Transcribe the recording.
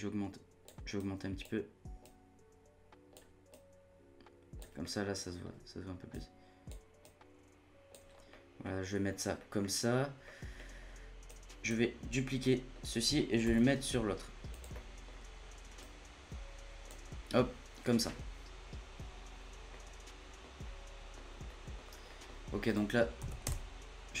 Je vais augmenter un petit peu. Comme ça, là, ça se voit un peu plus. Voilà, je vais mettre ça comme ça. Je vais dupliquer ceci et je vais le mettre sur l'autre. Hop, comme ça. Ok, donc là, je